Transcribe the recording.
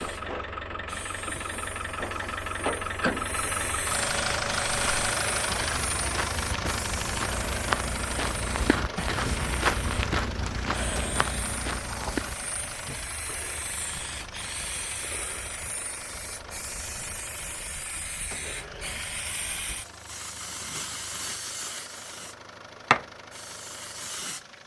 (no speech)